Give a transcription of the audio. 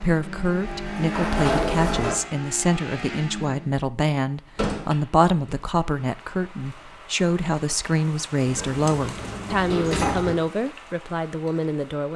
pair of curved, nickel-plated catches in the center of the inch-wide metal band on the bottom of the copper net curtain showed how the screen was raised or lowered. "Time you was coming over," replied the woman in the doorway.